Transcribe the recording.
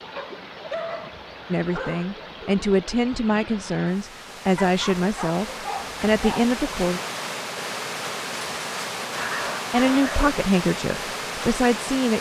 and everything, and to attend to my concerns as I should myself, and at the end of the course, and a new pocket handkerchief, besides seeing that